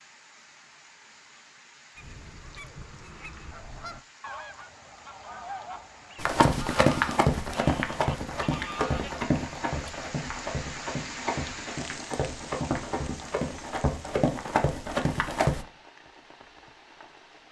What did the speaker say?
(no speech)